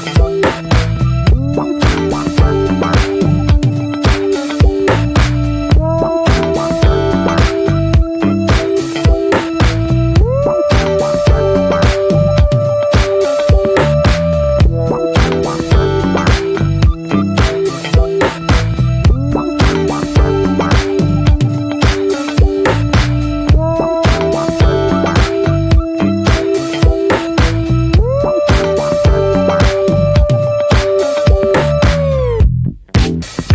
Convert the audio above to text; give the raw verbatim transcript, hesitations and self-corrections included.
(no speech)